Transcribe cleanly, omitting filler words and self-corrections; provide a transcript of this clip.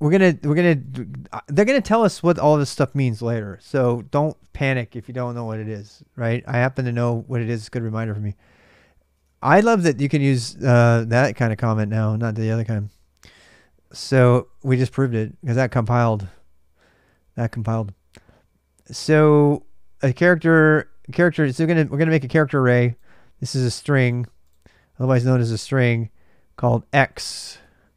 they're gonna tell us what all this stuff means later. So don't panic if you don't know what it is, right? I happen to know what it is. It's a good reminder for me. I love that you can use that kind of comment now, not the other kind. So we just proved it because that compiled. So a character. So we're gonna make a character array. This is a string, otherwise known as a string, called X.